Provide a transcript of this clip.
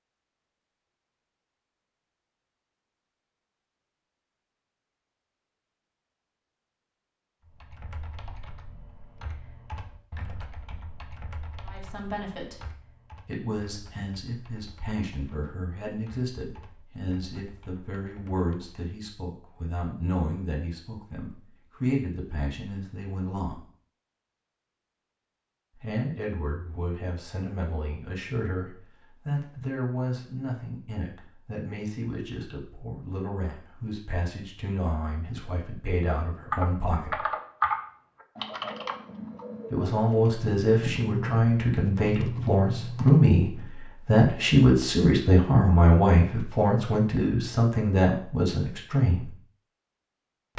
Some benefit. It was as if his passion for her hadn't existed, as if the very words that he spoke, without knowing that he spoke them, created the passion as they went along. And Edward would have sentimentally assured her that there was nothing in it, that Maisie was just a poor little rat whose passage to Nauheim his wife had paid out of her own pocket. It was almost as if she were trying to convey to Florence, through me, that she would seriously harm my wife if Florence went to something that was an extreme.